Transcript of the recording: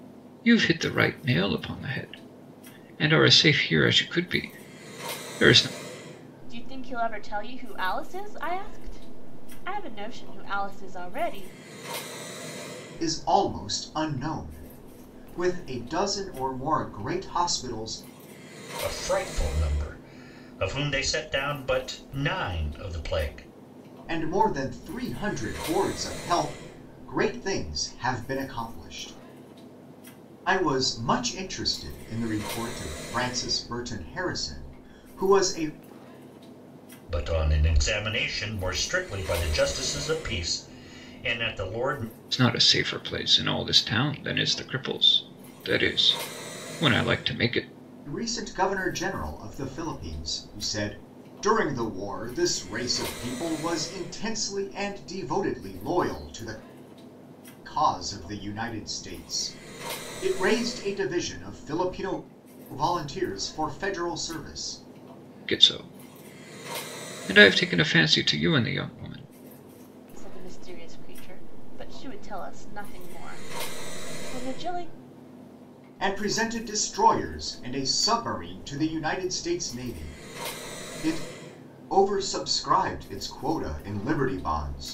You've hit the right nail upon the head, and are as safe here as you could be. There is no... Do you think he'll ever tell you who Alice is? I asked. I have a notion who Alice is already. Is almost unknown. With a dozen or more great hospitals, a frightful number, of whom they set down but 9 of the plague, and more than 300 boards of health, great things have been accomplished. I was much interested in the report of Francis Burton Harrison, who was a... But on an examination more strictly by the justices of peace, and at the Lord... It's not a safer place in all this town than is the Cripples. That is, when I like to make it. The recent Governor General of the Philippines, who said, during the war, this race of people was intensely and devotedly loyal to the cause of the United States. It raised a division of Filipino volunteers for federal service. Get so. And I have taken a fancy to you and the young woman. Said the mysterious creature, but she would tell us nothing more. When the jelly... And presented destroyers and a submarine to the United States Navy. It oversubscribed its quota in Liberty bonds.